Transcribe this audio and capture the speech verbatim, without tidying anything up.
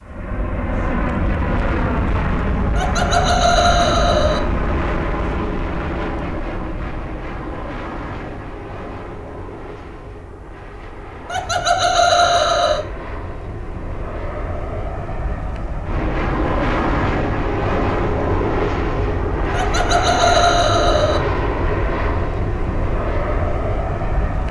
(no speech)